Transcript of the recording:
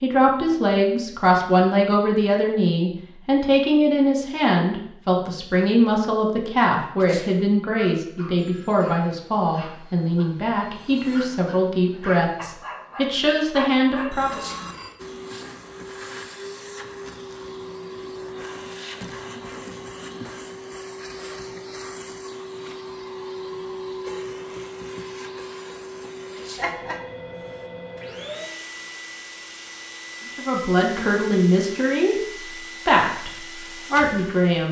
He dropped his legs, crossed one leg over the other knee, and taking it in his hand, felt the springy muscle of the calf where it had been grazed the day before by his fall, and leaning back, he drew several deep breaths. It shows the hand of Providence. Of a blood-curdling mystery? Fact. Aren't we, Graham?